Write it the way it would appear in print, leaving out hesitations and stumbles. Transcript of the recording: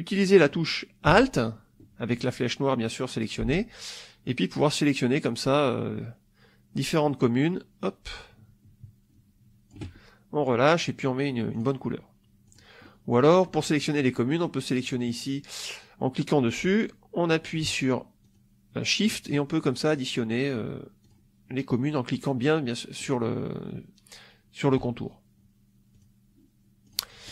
Utiliser la touche Alt, avec la flèche noire bien sûr sélectionnée, et puis pouvoir sélectionner comme ça différentes communes, hop, on relâche et puis on met une bonne couleur. Ou alors pour sélectionner les communes, on peut sélectionner ici en cliquant dessus, on appuie sur Shift et on peut comme ça additionner les communes en cliquant bien sur le contour.